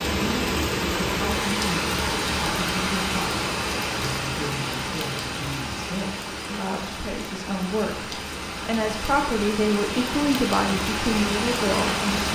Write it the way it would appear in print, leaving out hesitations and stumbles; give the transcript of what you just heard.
Okay, his own work. And as property, they were equally divided between the little girl and the